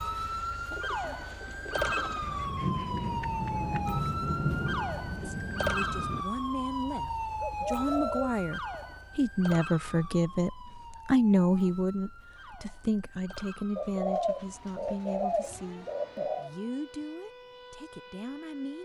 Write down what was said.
With just one man left, John McGuire. He'd never forgive it. I know he wouldn't. To think I'd taken advantage of his not being able to see. You do it? Take it down, I mean?